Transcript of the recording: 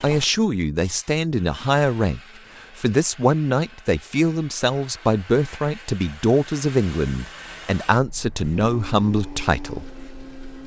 I assure you they stand in a higher rank. For this one night they feel themselves by birthright to be daughters of England, and answer to no humbler title.